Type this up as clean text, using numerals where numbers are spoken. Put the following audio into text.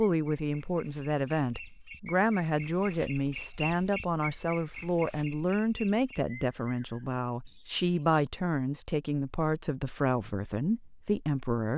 fully with the importance of that event, Grandma had Georgia and me stand up on our cellar floor and learn to make that deferential bow, she by turns taking the parts of the Frau Wirthin, the Emperor,